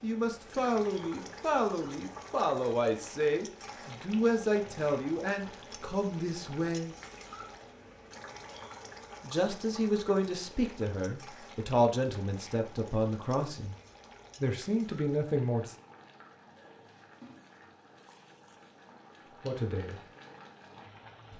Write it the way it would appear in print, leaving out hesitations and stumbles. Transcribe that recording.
You must follow me, follow me, follow, I say. Do as I tell you, and come this way." Just as he was going to speak to her, the tall gentleman stepped upon the crossing. There seemed to be nothing more to... What a day.